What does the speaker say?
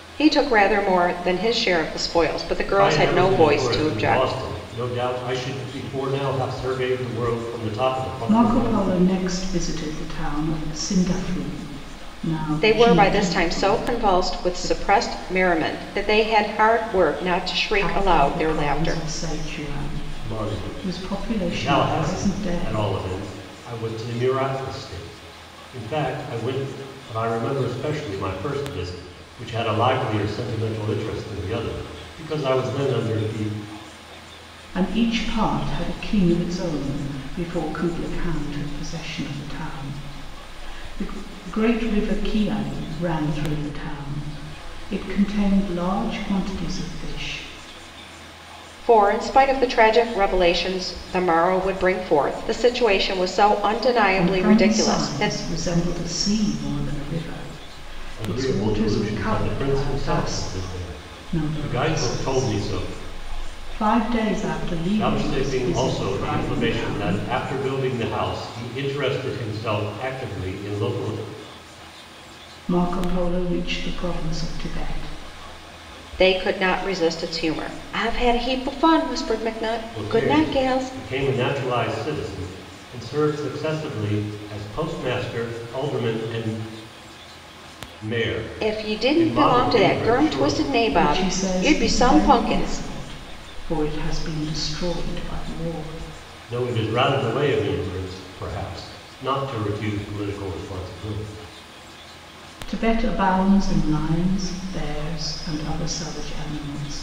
He took rather more than his share of the spoils, but the girls had no voice to object. No doubt I should before now have surveyed the world from the top of the Marco Polo next visited the town of Singapore. They were by this time so convulsed with suppressed merriment that they had hard work not to shriek aloud their laughter. Whose population at present day. At all events, I was to the miraculous state. In fact, I went, but I remember especially my first visit, which had a livelier sentimental interest than the other, because I was then under the... And each part had a king of its own before Kublai Khan took possession of the town. The great river Kiang ran through the town. It contained large quantities of fish. For, in spite of the tragic revelations the morrow would bring forth, the situation was so undeniably ridiculous that it resembled a sea more than a river. Its waters were covered with dust. The guidebook told me so. 5 days after leaving, vouchsafing also the information that after building the house, he interested himself actively in local. Marco Polo reached the province of Tibet. They could not resist its humor. "I've had a heap of fun," whispered McNutt. "Good night, gals." Became a naturalized citizen and served successively as postmaster, alderman, and mayor. "If you didn't belong to that germ-twisted nabob, you'd be some pumpkins." For it has been destroyed by war. No, it is rather the way of immigrants, perhaps, not to refuse political responsibility. Tibet abounds in lions, bears, and other savage animals.